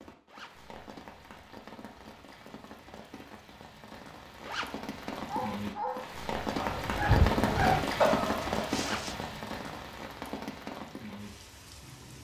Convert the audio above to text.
(no speech)